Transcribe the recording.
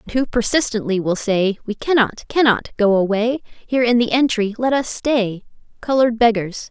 who persistently will say, "We cannot go away. Here in the entry, let us stay." Colored beggars.